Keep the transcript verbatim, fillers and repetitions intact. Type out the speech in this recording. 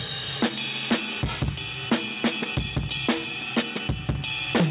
(no speech)